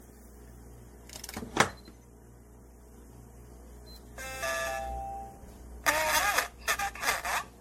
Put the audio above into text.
(no speech)